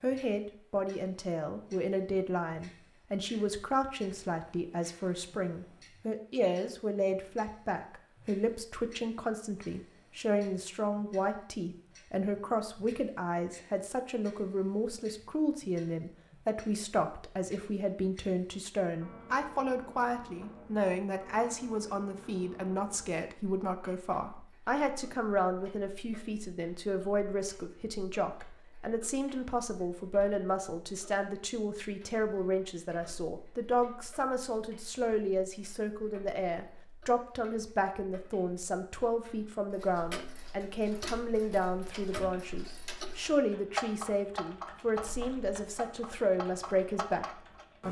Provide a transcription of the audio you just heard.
Her head, body and tail were in a dead line, and she was crouching slightly as for a spring. Her ears were laid flat back, her lips twitching constantly, showing the strong white teeth, and her cross wicked eyes had such a look of remorseless cruelty in them that we stopped as if we had been turned to stone. I followed quietly, knowing that as he was on the feed and not scared, he would not go far. I had to come round within a few feet of them to avoid risk of hitting Jock, and it seemed impossible for bone and muscle to stand the 2 or 3 terrible wrenches that I saw. The dog somersaulted slowly as he circled in the air, dropped on his back in the thorns some 12 feet from the ground, and came tumbling down through the branches. Surely the tree saved him, for it seemed as if such a throw must break his back.